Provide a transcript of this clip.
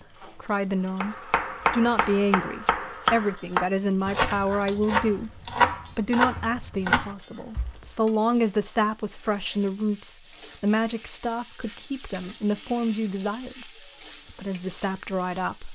cried the gnome. "Do not be angry. Everything that is in my power I will do. But do not ask the impossible. So long as the sap was fresh in the roots, the magic stuff could keep them in the forms you desired. But as the sap dried up,